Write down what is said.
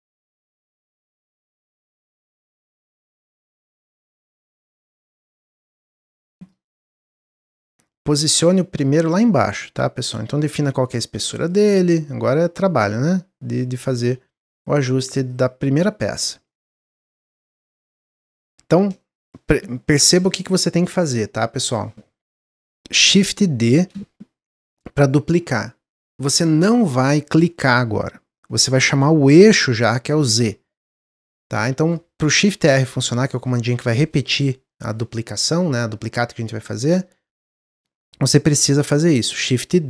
Posicione o primeiro lá embaixo, tá, pessoal? Então defina qual que é a espessura dele. Agora é trabalho, né? De fazer o ajuste da primeira peça. Então, perceba o que você tem que fazer, tá, pessoal? Shift D para duplicar. Você não vai clicar agora. Você vai chamar o eixo já, que é o Z. Tá? Então, para o Shift R funcionar, que é o comandinho que vai repetir a duplicação, né, a duplicata que a gente vai fazer, você precisa fazer isso, Shift